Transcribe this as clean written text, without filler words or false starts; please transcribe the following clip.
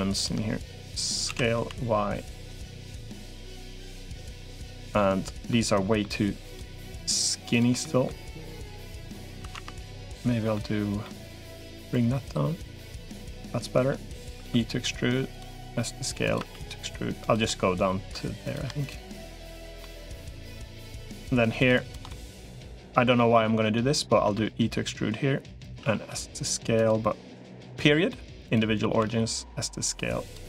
in here, scale Y, and these are way too skinny still. Maybe I'll bring that down. That's better. E to extrude, press the scale to extrude. I'll just go down to there, I think. And then here, I don't know why I'm going to do this, but I'll do E to extrude here, and S to scale, but period, individual origins, S to scale,